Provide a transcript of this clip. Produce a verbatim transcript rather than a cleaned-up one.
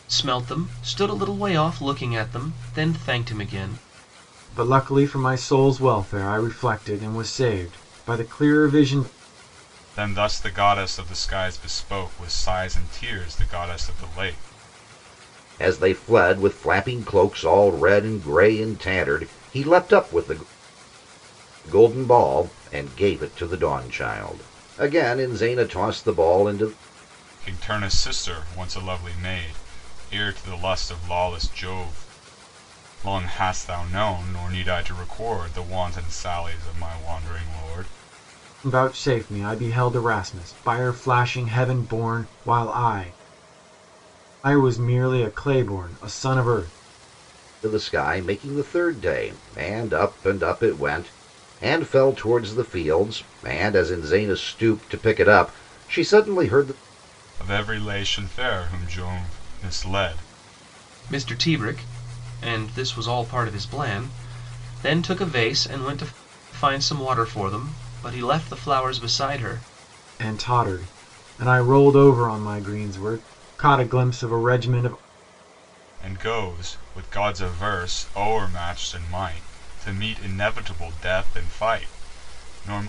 smelt them, stood a little way off looking at them, then thanked him again. But luckily for my soul's welfare I reflected, and was saved by the clearer vision. Then thus the goddess of the skies bespoke, with sighs and tears, the goddess of the lake. As they fled with flapping cloaks all red and grey and tattered, he leapt up with the golden ball and gave it to the Dawn-child. Again Inzana tossed the ball into King Turnus' sister, once a lovely maid, heir to the lust of lawless Jove. Long hast thou known, nor need I to record, the wanton sallies of my wandering lord. Vouchsafe me, I beheld Erasmus, fire-flashing, heaven-born, while I, I was merely a clay-born, a son of earth. To the sky, making the third day, and up and up it went, and fell towards the fields, and as Inzana stooped to pick it up, she suddenly heard the of every Latian fair whom Jove misled. Mister Tebrick, and this was all part of his plan, then took a vase and went to find some water for them, but he left the flowers beside her. And tottered, and I rolled over on my greensward, caught a glimpse of a regiment of and goes, with gods of verse, o'ermatched in might, to meet inevitable death and fight. Nor